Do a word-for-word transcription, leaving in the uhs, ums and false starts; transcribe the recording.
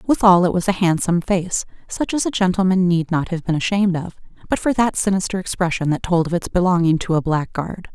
Withal, it was a handsome face, such as a gentleman need not have been ashamed of, but for that sinister expression that told of its belonging to a blackguard.